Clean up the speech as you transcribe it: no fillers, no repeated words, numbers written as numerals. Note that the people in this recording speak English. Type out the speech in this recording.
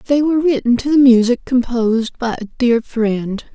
They were written to the music composed by a dear friend.